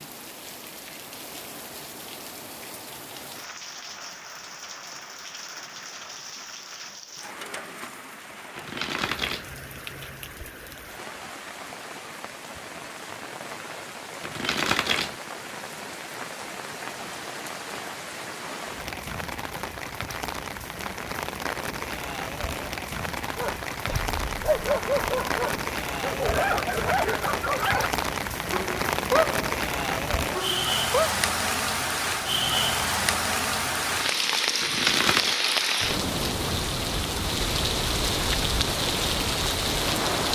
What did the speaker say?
(no speech)